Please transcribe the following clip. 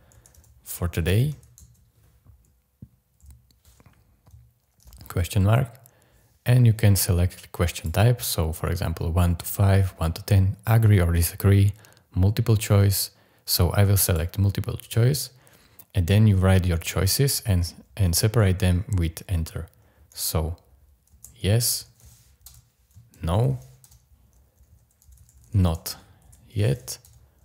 for today? Question mark. And you can select question type. So for example, 1 to 5, 1 to 10, agree or disagree, multiple choice. So I will select multiple choice, and then you write your choices and separate them with enter. So yes, no, not yet,